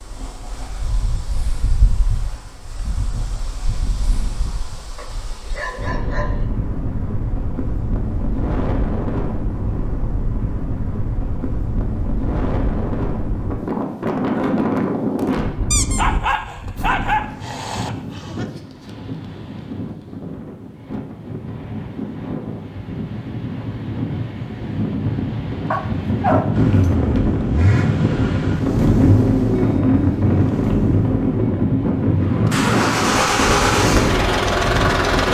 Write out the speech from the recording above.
(no speech)